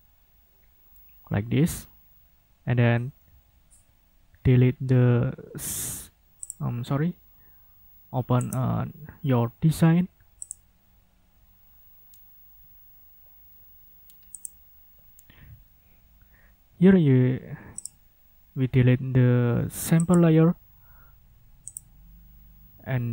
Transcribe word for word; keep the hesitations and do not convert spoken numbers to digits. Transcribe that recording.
like this, and then delete the um sorry open uh, your design, here you we delete the sample layer, and